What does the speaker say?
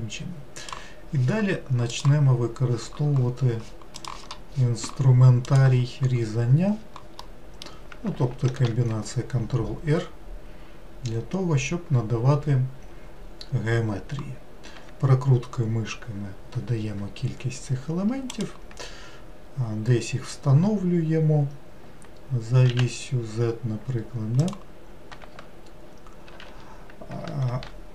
І далі почнемо використовувати інструментарій різання, тобто комбінація Ctrl-R, для того, щоб надавати геометрії. Прокруткою мишки ми додаємо кількість цих елементів, десь їх встановлюємо за вісю Z, наприклад.